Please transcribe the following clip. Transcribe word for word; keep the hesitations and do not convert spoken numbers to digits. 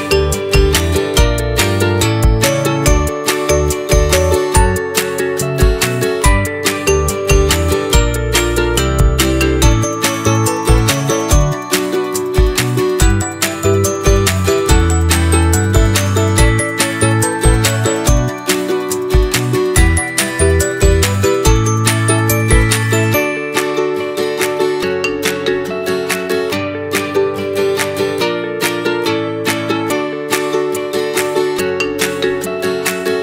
(no speech)